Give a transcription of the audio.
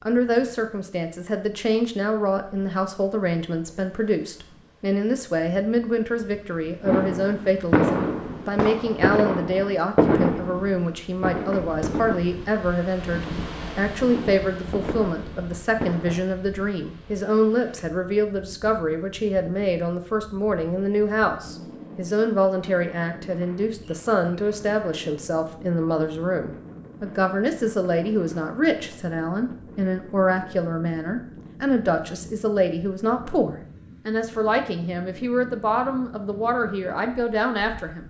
Under those circumstances had the change now wrought in the household arrangements been produced; and in this way had Midwinter's victory over his own fatalism, by making Allan the daily occupant of a room which he might otherwise hardly ever have entered, actually favored the fulfillment of the second vision of the dream. His own lips had revealed the discovery which he had made on the first morning in the new house. His own voluntary act had induced the son to establish himself in the mother's room. "A governess is a lady who is not rich," said Allan, in an oracular manner; "and a duchess is a lady who is not poor. And as for liking him, if he were at the bottom of the water here, I'd go down after him.